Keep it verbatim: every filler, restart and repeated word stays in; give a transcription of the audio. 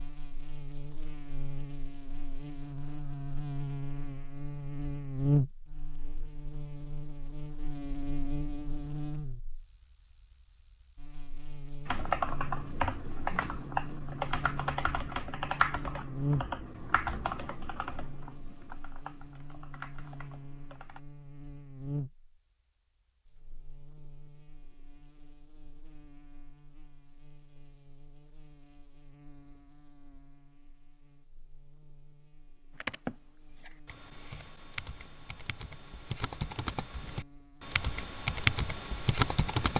(no speech)